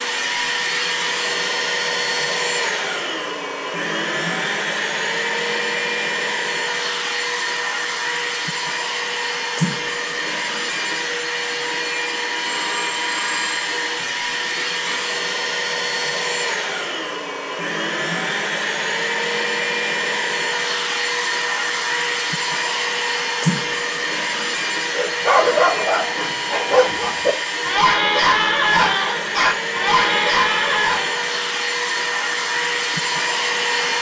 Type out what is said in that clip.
(no speech)